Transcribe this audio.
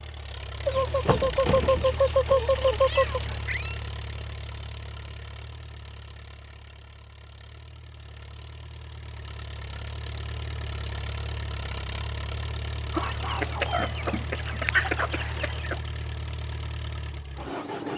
(no speech)